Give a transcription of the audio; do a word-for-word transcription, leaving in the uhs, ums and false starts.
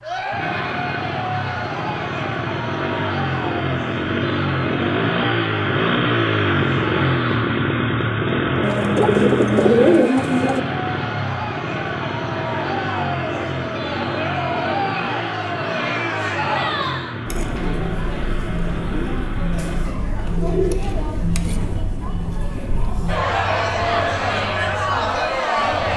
(no speech)